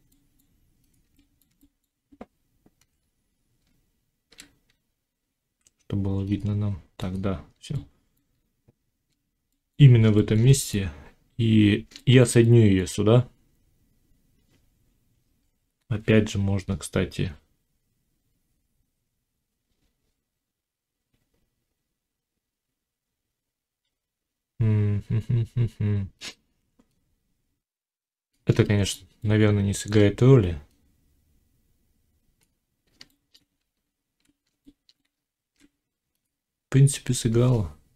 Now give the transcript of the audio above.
Чтобы было видно нам. Так, да, все. Именно в этом месте. И я соединю ее сюда. Опять же можно, кстати, это, конечно, наверное, не сыграет роли. В принципе, сыграла.